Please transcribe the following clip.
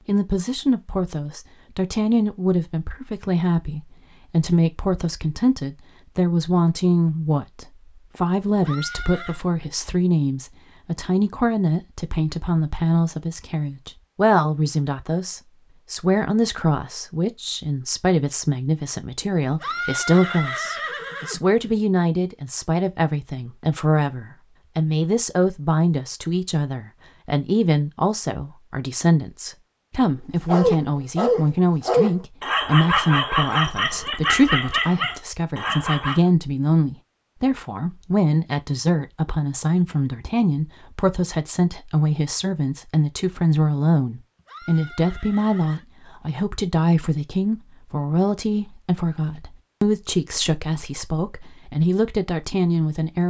In the position of Porthos, D'Artagnan would have been perfectly happy; and to make Porthos contented there was wanting—what? 5 letters to put before his 3 names, a tiny coronet to paint upon the panels of his carriage. "Well," resumed Athos, "swear on this cross, which, in spite of its magnificent material, is still a cross. Swear to be united in spite of everything, and forever. And may this oath bind us to each other, and even, also, our descendants. Come, if one can't always eat, one can always drink, a maxim of poor Athos, the truth of which I have discovered since I began to be lonely." Therefore, when, at dessert, upon a sign from D'Artagnan, Porthos had sent away his servants and the 2 friends were alone: "And if death be my lot, I hope to die for the king, for royalty, and for God." His smooth cheeks shook as he spoke, and he looked at D'Artagnan with an air